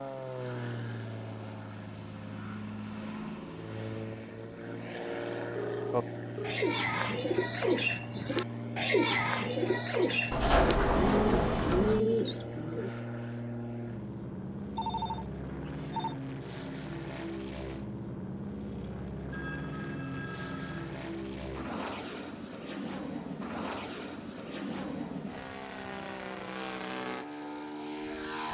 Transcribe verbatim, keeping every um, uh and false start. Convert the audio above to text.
Oh,